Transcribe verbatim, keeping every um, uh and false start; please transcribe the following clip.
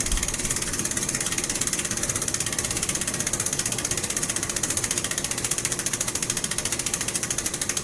(no speech)